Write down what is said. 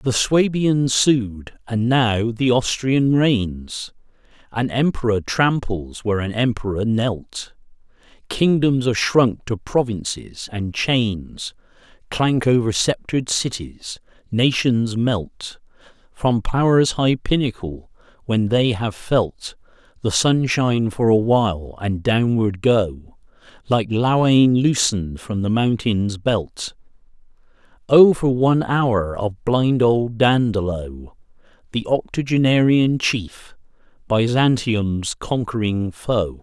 The Swabians sued, and now the Austrian reigns. An emperor tramples where an emperor knelt. Kingdoms are shrunk to provinces, and chains clank over sceptred cities. Nations melt from power's high pinnacle when they have felt the sunshine for a while and downward go, like Louain loosened from the mountain's belt. Oh, for 1 hour of blind old Dandolo, the octogenarian chief, Byzantium's conquering foe.